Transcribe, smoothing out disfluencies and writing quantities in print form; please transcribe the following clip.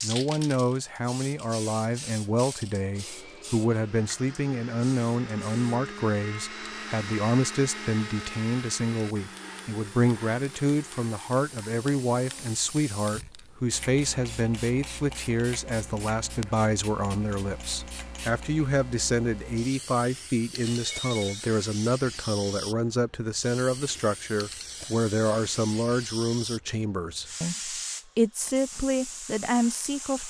No one knows how many are alive and well today who would have been sleeping in unknown and unmarked graves had the armistice been detained a single week. It would bring gratitude from the heart of every wife and sweetheart whose face has been bathed with tears as the last goodbyes were on their lips. After you have descended 85 feet in this tunnel, there is another tunnel that runs up to the center of the structure where there are some large rooms or chambers. It's simply that I'm sick of